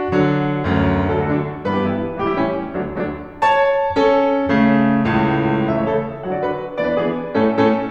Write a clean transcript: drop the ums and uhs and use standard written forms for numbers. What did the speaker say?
(no speech)